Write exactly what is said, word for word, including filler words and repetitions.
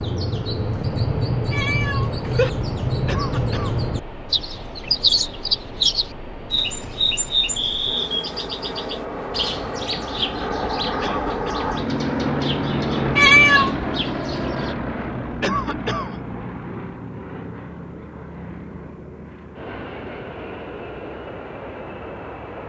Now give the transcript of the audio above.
(no speech)